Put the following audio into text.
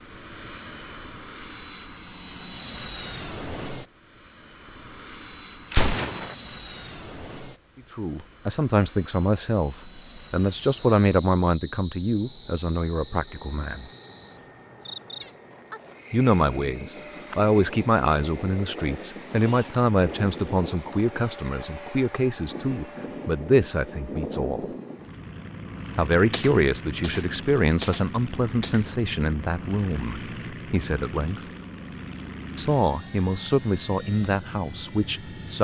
True, I sometimes think so myself, and that's just what I made up my mind to come to you, as I know you're a practical man. You know my ways. I always keep my eyes open in the streets, and in my time I have chanced upon some queer customers and queer cases too, but this, I think, beats all. How very curious that you should experience such an unpleasant sensation in that room, he said at length. He most certainly saw in that house, which,